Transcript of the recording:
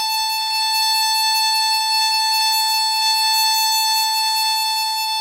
(no speech)